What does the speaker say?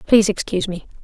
Please excuse me.